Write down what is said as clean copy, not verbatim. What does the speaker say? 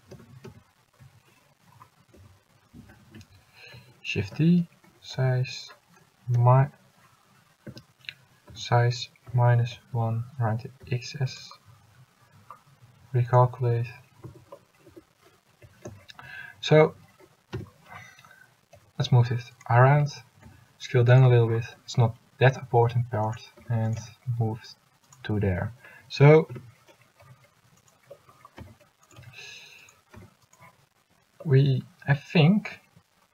Shift D, size -1, round to XS, recalculate. So let's move it around, scale down a little bit, it's not that important part, and move to there. So I think